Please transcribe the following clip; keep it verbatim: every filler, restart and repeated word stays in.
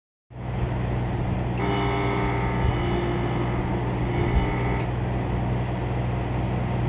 (no speech)